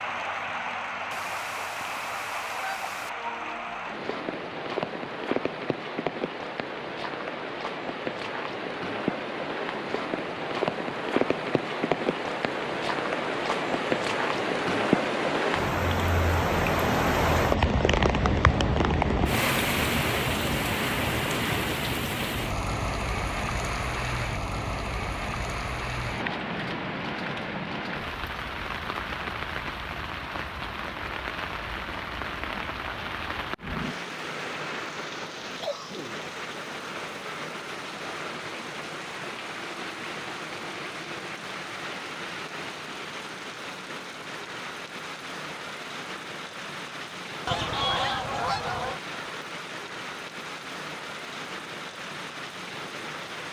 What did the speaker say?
(no speech)